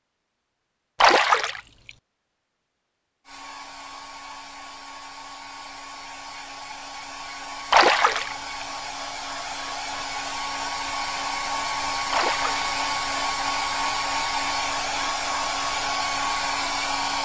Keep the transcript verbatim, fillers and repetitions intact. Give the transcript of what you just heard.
(no speech)